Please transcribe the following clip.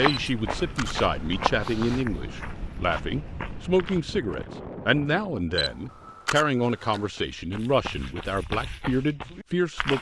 She would sit beside me chatting in English, laughing, smoking cigarettes, and now and then carrying on a conversation in Russian with our black-bearded, fierce-looking